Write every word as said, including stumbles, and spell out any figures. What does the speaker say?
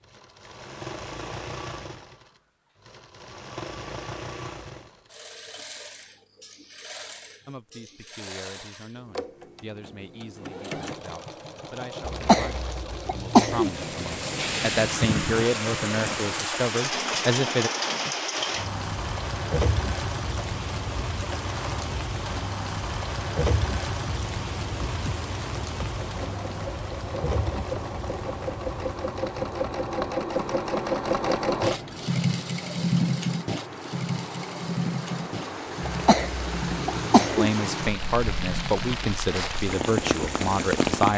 Some of these peculiarities are known, the others may easily be pointed out, but I shall confine myself to the most prominent amongst them. At that same period, North America was discovered, as if it blame as faint-heartedness what we consider to be the virtue of moderate desire.